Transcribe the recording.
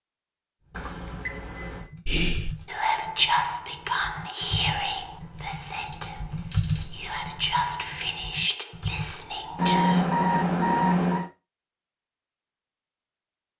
You have just begun hearing the sentence. You have just finished listening to.